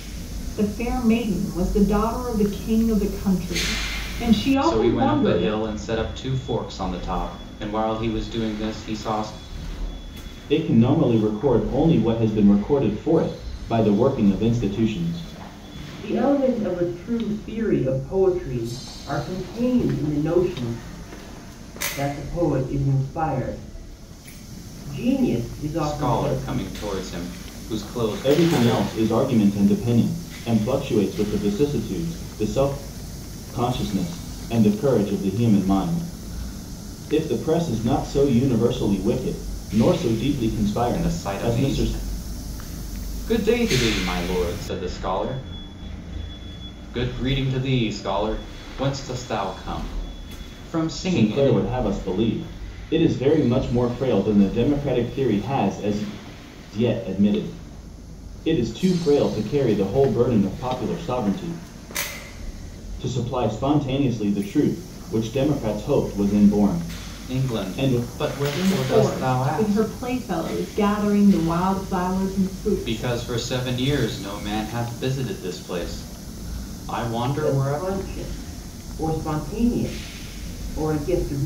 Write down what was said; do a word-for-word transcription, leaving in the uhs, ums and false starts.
The fair maiden was the daughter of the king of the country, and she often So he went wondered... up the hill and set up two forks on the top, and while he was doing this, he saw... It can normally record only what has been recorded for it by the working of institutions. The elements of a true theory of poetry are contained in the notion that the poet is inspired. Genius is often... Scholar coming towards him, whose clothes... Everything else is argument and opinion, and fluctuates with the vicissitudes, the self-consciousness, and the courage of the human mind. If the press is not so universally wicked, nor so deeply conspiring as Mister Good day to thee, my lord, said the scholar. Good greeting to thee, scholar. Whence dost thou come? From singing. Sinclair would have us believe. It is very much more frail than the democratic theory has as yet admitted. It is too frail to carry the whole burden of popular sovereignty, to supply spontaneously the truth which Democrats hoped was inborn. England, and with, but wherefore dost thou ask? With her playfellows gathering the wild flowers and fruits. Because for seven years no man hath visited this place. I wander wherever. Or spontaneous, or a gift of